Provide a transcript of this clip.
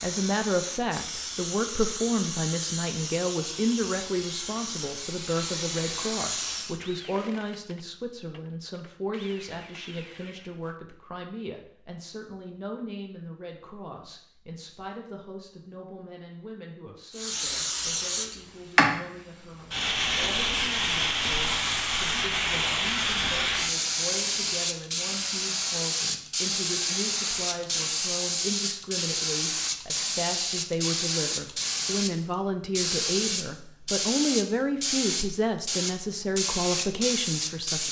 As a matter of fact, the work performed by Miss Nightingale was indirectly responsible for the birth of the Red Cross, which was organized in Switzerland some 4 years after she had finished her work at the Crimea, and certainly no name in the Red Cross, in spite of the host of noble men and women who have served there, was ever equal to the worthy of her own. All the consisted of beans and vegetables boiled together in one huge cauldron, into which new supplies were thrown indiscriminately as fast as they were delivered. Women volunteered to aid her, but only a very few possessed the necessary qualifications for such